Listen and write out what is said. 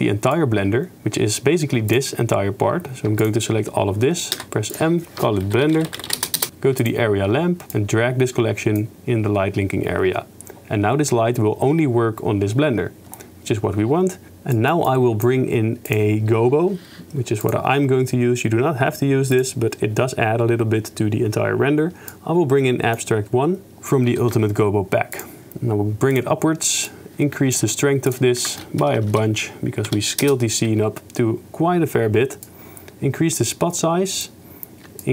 the entire blender, which is basically this entire part. So I'm going to select all of this, press M, call it blender, go to the area lamp and drag this collection in the light linking area. And now this light will only work on this blender, which is what we want. And now I will bring in a gobo, which is what I'm going to use. You do not have to use this, but it does add a little bit to the entire render. I will bring in Abstract 1 from the Ultimate Gobo pack. And I will bring it upwards, increase the strength of this by a bunch, because we scaled the scene up to quite a fair bit. Increase the spot size,